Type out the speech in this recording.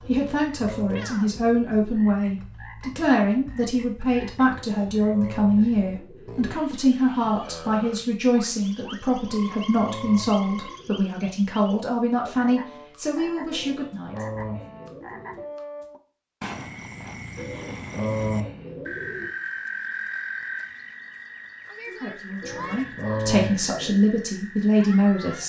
He had thanked her for it in his own open way, declaring that he would pay it back to her during the coming year, and comforting her heart by his rejoicing that the property had not been sold. But we are getting cold, are we not, Fanny? So we will wish you good night. I hope you will try, taking such a liberty with Lady Meredith's